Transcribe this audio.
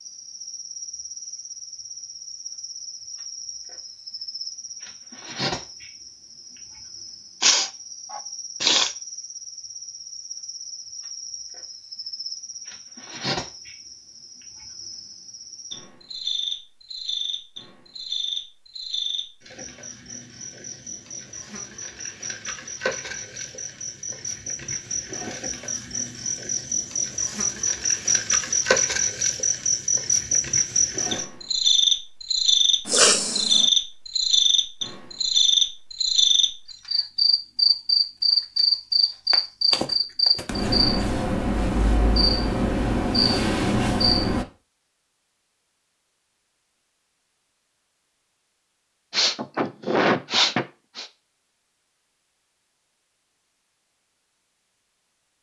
(no speech)